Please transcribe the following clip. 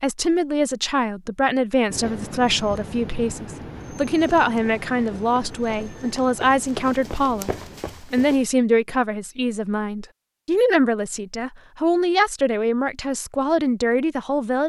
As timidly as a child, the Breton advanced over the threshold a few paces, looking about him in a kind of lost way until his eyes encountered Paula, and then he seemed to recover his ease of mind. "Do you remember, Lisita, how only yesterday we remarked how squalid and dirty the whole village